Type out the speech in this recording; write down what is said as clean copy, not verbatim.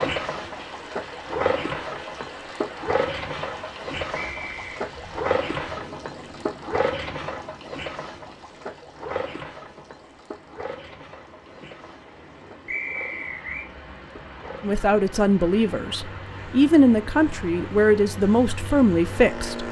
Without its unbelievers, even in the country where it is the most firmly fixed.